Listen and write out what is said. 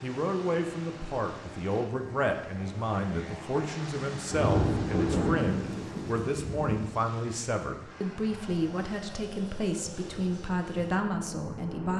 He rode away from the park with the old regret in his mind that the fortunes of himself and his friend were this morning finally severed. Briefly, what had taken place between Padre Damaso and Ibarra?